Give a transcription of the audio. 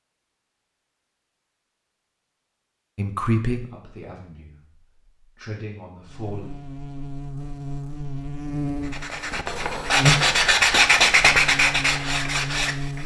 came creeping up the avenue, treading on the fallen.